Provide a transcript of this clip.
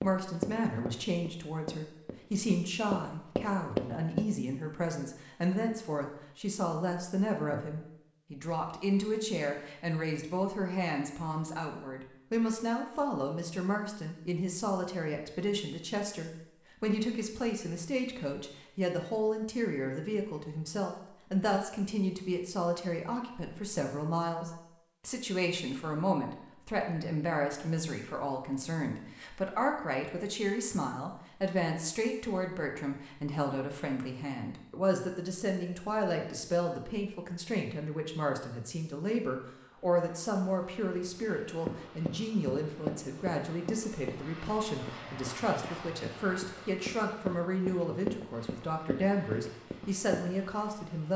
Marston's manner was changed towards her. He seemed shy, cowed, and uneasy in her presence, and thenceforth she saw less than ever of him. He dropped into a chair, and raised both her hands palms outward. We must now follow Mr. Marston in his solitary expedition to Chester. When he took his place in the stage coach, he had the whole interior of the vehicle to himself, and thus continued to be its solitary occupant for several miles. The situation, for a moment, threatened embarrassed misery for all concerned; but Arkwright, with a cheery smile, advanced straight toward Bertram and held out a friendly hand. It was that the descending twilight dispelled the painful constraint under which Marston had seemed to labour, or that some more purely spiritual and genial influence had gradually dissipated the repulsion and distrust with which at first he had shrunk from a renewal of intercourse with Dr. Danvers, he suddenly accosted him thus.